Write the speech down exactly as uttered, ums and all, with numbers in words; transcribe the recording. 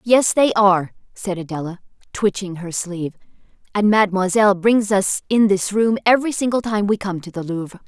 "Yes, they are," said Adela, twitching her sleeve. "And Mademoiselle brings us in this room every single time we come to the Louvre."